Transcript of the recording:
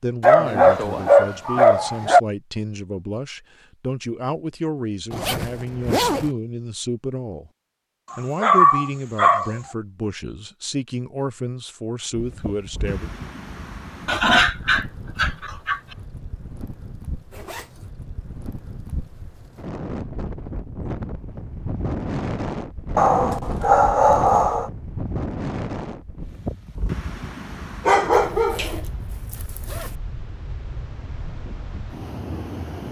Then why, retorted Fudgeby with some slight tinge of a blush, don't you out with your reason for having your spoon in the soup at all? And why go beating about Brentford bushes, seeking orphans, forsooth, who had established...